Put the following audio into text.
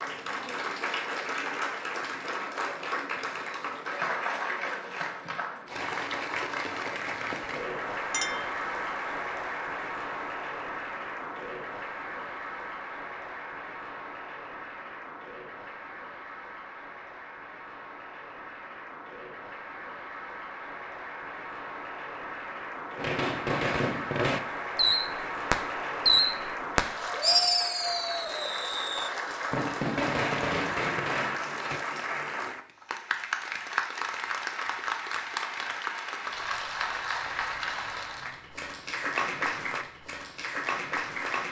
(no speech)